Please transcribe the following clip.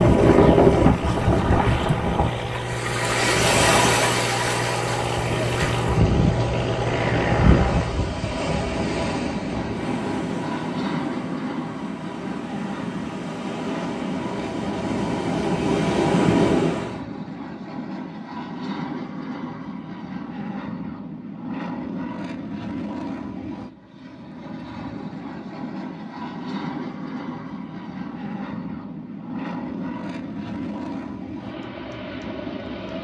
(no speech)